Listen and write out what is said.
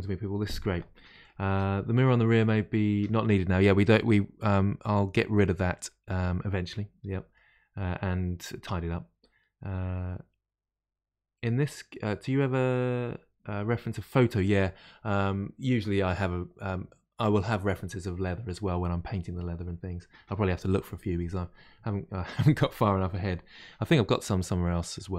People, this is great. The mirror on the rear may be not needed now. Yeah, I'll get rid of that eventually. Yep, and tidy it up. In this, do you ever reference a photo? Yeah. Usually I have I will have references of leather as well when I'm painting the leather and things. I'll probably have to look for a few because I haven't got far enough ahead. I think I've got some somewhere else as well.